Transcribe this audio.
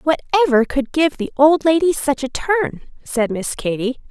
"Whatever could give the old lady such a turn?" said Miss Katy.